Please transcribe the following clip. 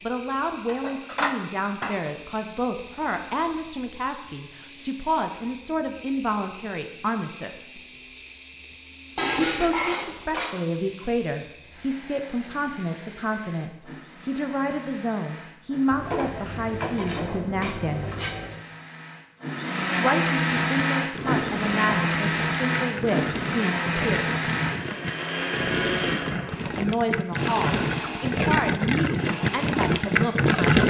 but a loud wailing scream downstairs caused both her and Mr. McCaskey to pause in a sort of involuntary armistice. He spoke disrespectfully of the equator. He skipped from continent to continent. He derided the zones. He mopped up the high seas with his napkin. Right into the inmost heart of a matter which a simple wit seemed to pierce. A noise in the hall. He inquired immediately if anybody had looked for